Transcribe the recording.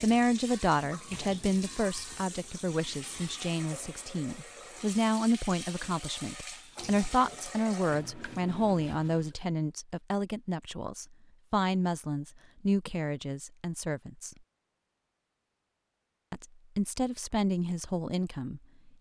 The marriage of a daughter, which had been the first object of her wishes since Jane was 16, was now on the point of accomplishment, and her thoughts and her words ran wholly on those attendants of elegant nuptials, fine muslins, new carriages, and servants. Instead of spending his whole income,